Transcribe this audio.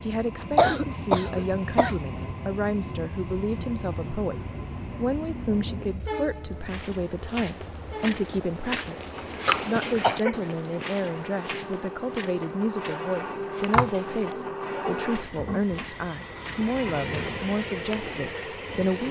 He had expected to see a young countryman, a rhymester who believed himself a poet, one with whom she could flirt to pass away the time, and to keep in practice. Not this gentleman in air and dress, with the cultivated musical voice, the noble face, the truthful, earnest eye, more lovely, more suggestive than a